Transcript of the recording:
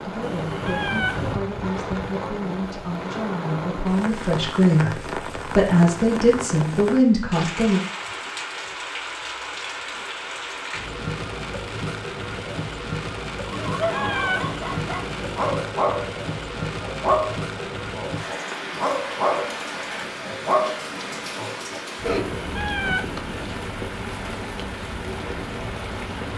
Upon the fresh grain, but as they did so, the wind caught them.